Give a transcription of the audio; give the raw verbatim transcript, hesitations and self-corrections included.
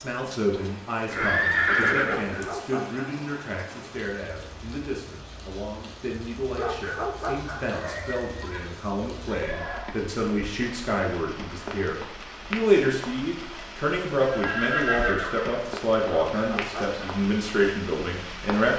Mouths open, eyes popping, the vet bandit stood rooted in her tracks and stared as, in the distance, a long, thin, needle-like shape seemed to bounce delicately in the column of flame, then suddenly shoot skyward and disappear. See you later, Steve. Turning abruptly, Commander Walter stepped off the slidewalk onto the steps of the administration building and wrapped